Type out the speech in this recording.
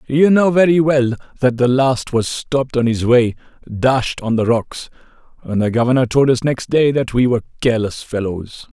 You know very well that the last was stopped on his way, dashed on the rocks, and the governor told us next day that we were careless fellows.